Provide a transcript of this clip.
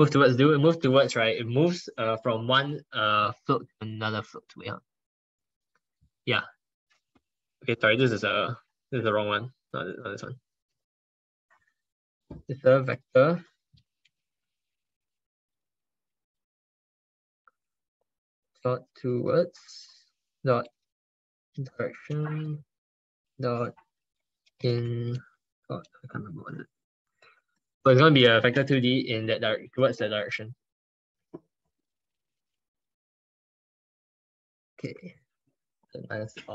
Move towards, do it move towards, right? It moves from one float to another float. Wait, huh? Yeah. Okay, sorry, this is the wrong one. Not this one. It's a vector. Dot towards dot direction dot in dot, I can't remember what it is. So it's going to be a vector 2D in that towards that direction. Okay.